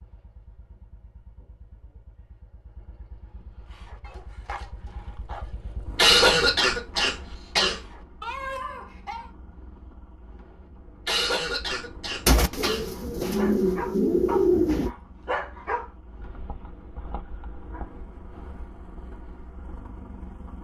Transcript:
(no speech)